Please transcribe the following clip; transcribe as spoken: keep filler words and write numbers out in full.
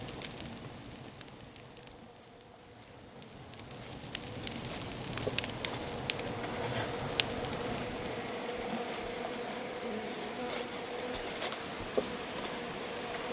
(no speech)